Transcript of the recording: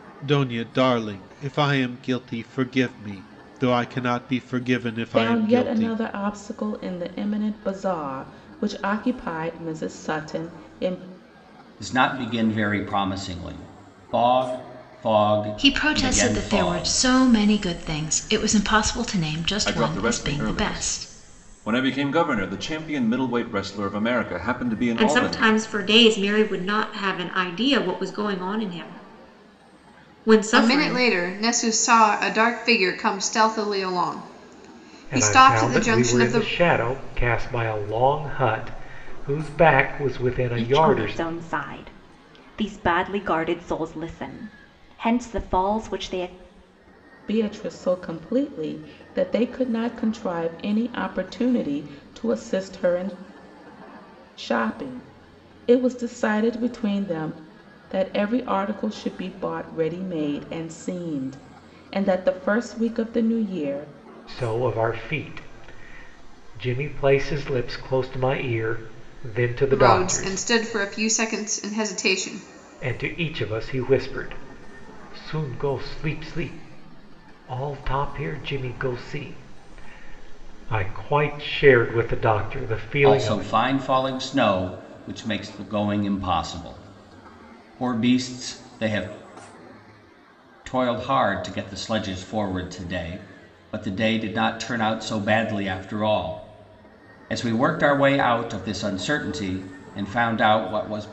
Doña, darling, if I am guilty, forgive me, though I cannot be forgiven if I am guilty. Found yet another obstacle in the imminent bazaar which occupied Mrs. Sutton does not begin very promisingly. Fog. He protested that there were so many good things, it was impossible to name just one as being the best. When I became governor, the champion middleweight wrestler of America happened to be in Albany. And sometimes for days, Mary would not have an idea what was going on in him. A minute later, Nessus saw a dark figure come stealthily along. He stopped at the junction of the shadow cast by a long hut, whose back was within a yard or so. Each on its own side. These badly guarded souls listen. Hence the falls which they Beatrice so completely that they could not contrive any opportunity to assist her in shopping. It was decided between them that every article should be bought ready-made and seamed, and that the first week of the new year, sole of our feet. Jimmy placed his lips close to my ear, then to the doctor's, and stood for a few seconds in hesitation. And to each of us he whispered, "Soon go sleep. All top here, Jimmy go see." I quite shared with the doctor the feeling also of fine falling snow, which makes the going impossible. Poor beasts, they have toiled hard to get the sledges forward today, but the day did not turn out so badly after all. As we worked our way out of this uncertainty and found out what was